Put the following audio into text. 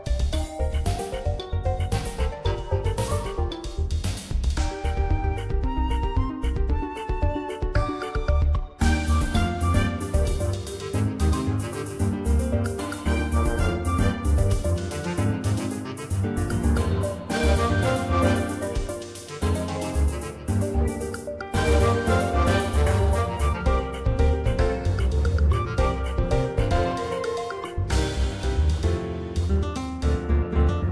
(no speech)